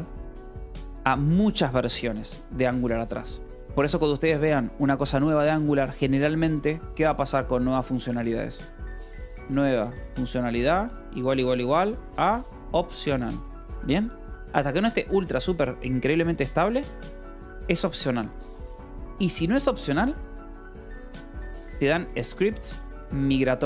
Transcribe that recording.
a muchas versiones de Angular atrás. Por eso cuando ustedes vean una cosa nueva de Angular, generalmente, ¿qué va a pasar con nuevas funcionalidades? Nueva funcionalidad, igual a opcional. ¿Bien? Hasta que no esté ultra, súper, increíblemente estable, es opcional. Y si no es opcional, te dan scripts migratorios